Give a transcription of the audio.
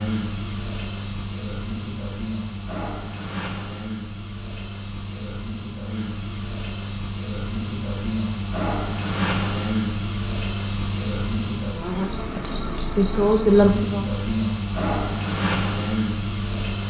Ricordo dell'anziano.